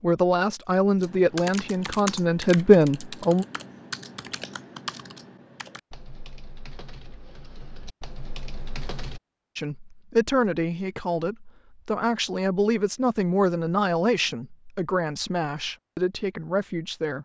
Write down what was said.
where the last island of the Atlantean continent had been. Eternity, he called it, though actually I believe it's nothing more than annihilation, a grand smash. It had taken refuge there,